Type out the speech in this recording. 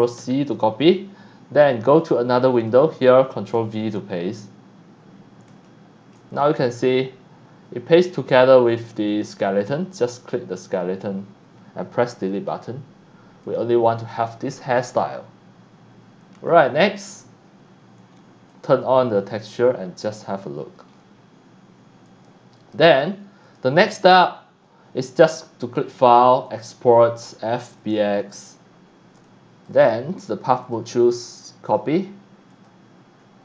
C to copy, then go to another window, here Ctrl V to paste. Now you can see it pastes together with the skeleton. Just click the skeleton and press delete button. We only want to have this hairstyle. Right, next, turn on the texture and just have a look. Then the next step is just to click File, Export, FBX. Then the path mode, choose Copy.